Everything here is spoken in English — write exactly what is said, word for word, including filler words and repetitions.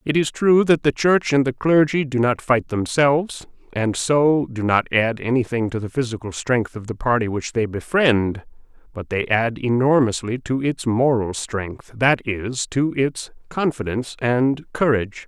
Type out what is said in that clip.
It is true that the church and the clergy do not fight themselves, and so do not add anything to the physical strength of the party which they befriend, but they add enormously to its moral strength, that is, to its confidence and courage.